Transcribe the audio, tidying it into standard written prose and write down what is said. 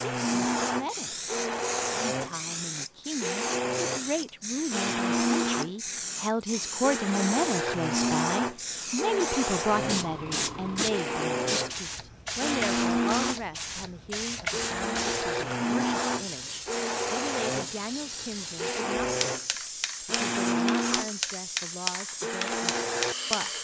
great ruler of the country held his court in the meadow close by. Many people brought him letters and laid them at his feet. When therefore all the rest had the hearing of the sound of the worship image, they related Daniel's kinsmen to the Gnostics, because they did not transgress the laws of their country, but